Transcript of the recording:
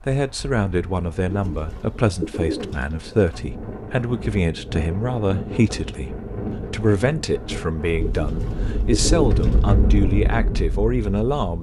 They had surrounded one of their number, a pleasant-faced man of 30, and were giving it to him rather heatedly. To prevent it from being done is seldom unduly active or even alarmed.